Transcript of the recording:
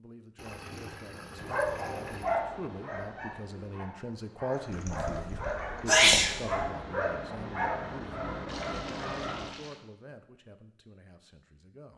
I believe the job is truly not because of any intrinsic quality of material, which is discovered by the historical event which happened 2.5 centuries ago.